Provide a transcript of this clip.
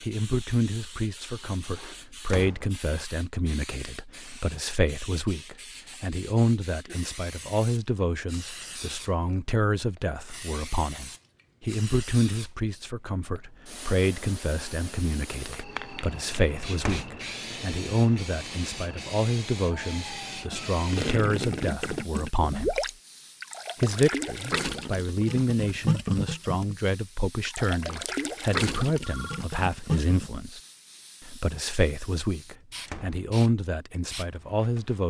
He importuned his priests for comfort, prayed, confessed, and communicated, but his faith was weak, and he owned that, in spite of all his devotions, the strong terrors of death were upon him. He importuned his priests for comfort, prayed, confessed, and communicated, but his faith was weak, and he owned that, in spite of all his devotions, the strong terrors of death were upon him. His victory, by relieving the nation from the strong dread of popish tyranny, had deprived him of half his influence. But his faith was weak, and he owned that, in spite of all his devotions,